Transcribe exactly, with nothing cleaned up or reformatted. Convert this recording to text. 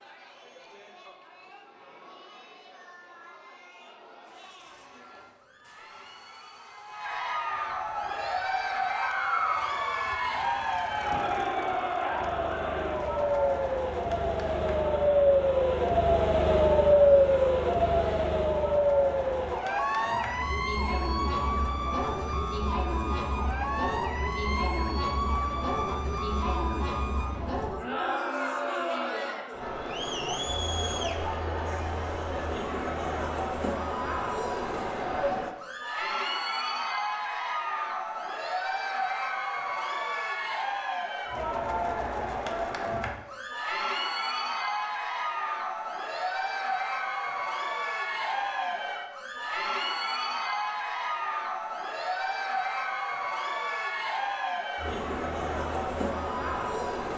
(no speech)